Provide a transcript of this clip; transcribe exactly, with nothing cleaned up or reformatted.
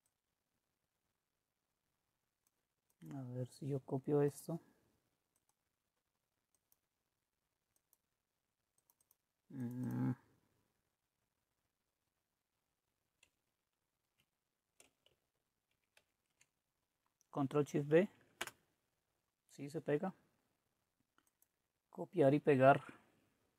A ver si yo copio esto. Mm. Control Shift B. Sí, se pega. Copiar y pegar.